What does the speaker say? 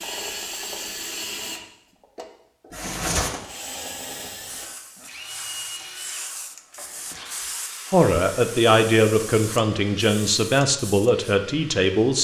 Horror at the idea of confronting Joan Sebastable at her tea table